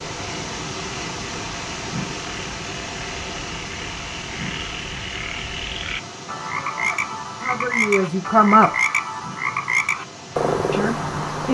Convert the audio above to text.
Cover you as you come up.